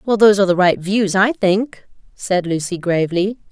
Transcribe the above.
"Well, those are the right views, I think," said Lucy gravely.